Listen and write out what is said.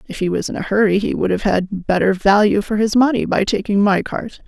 If he was in a hurry, he would have had better value for his money by taking my cart.